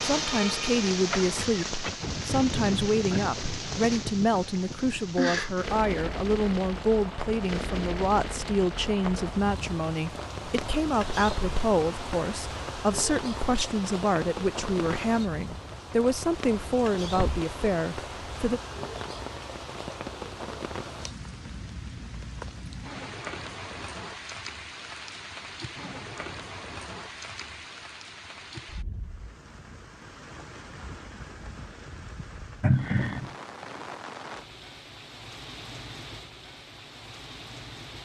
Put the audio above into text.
Sometimes Katy would be asleep, sometimes waiting up, ready to melt in the crucible of her ire a little more gold plating from the wrought steel chains of matrimony. It came up apropos, of course, of certain questions of art at which we were hammering. There was something foreign about the affair, for the